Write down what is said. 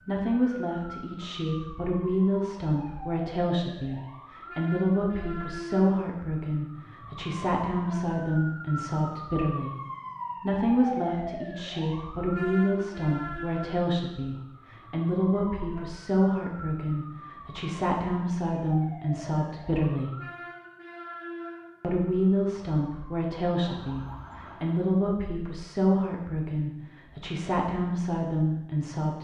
Nothing was left to eat sheep but a wee little stump where a tail should be, and Little Bo Peep was so heartbroken that she sat down beside them and sobbed bitterly. Nothing was left to eat sheep but a wee little stump where a tail should be, and Little Bo Peep was so heartbroken that she sat down beside them and sobbed bitterly. But a wee little stump where a tail should be, and Little Bo Peep was so heartbroken that she sat down beside them and sobbed